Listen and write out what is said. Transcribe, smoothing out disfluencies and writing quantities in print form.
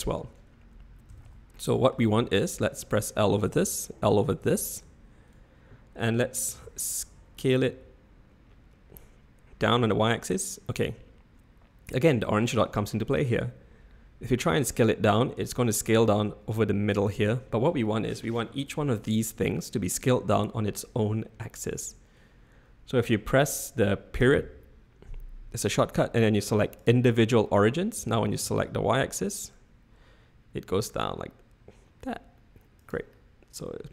as well. So what we want is, let's press L over this, and let's scale it down on the y-axis. Okay. Again, the orange dot comes into play here. If you try and scale it down, it's going to scale down over the middle here. But what we want is, we want each one of these things to be scaled down on its own axis. So if you press the period, it's a shortcut, and then you select individual origins. Now when you select the y-axis, it goes down like that. Great. So